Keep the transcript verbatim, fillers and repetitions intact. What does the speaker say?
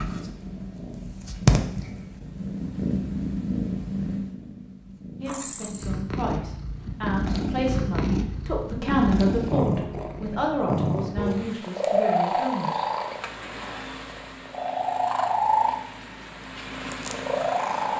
He insisted on the price, and, in place of money, took the cannon of the fort, with other articles now useless to their late owners.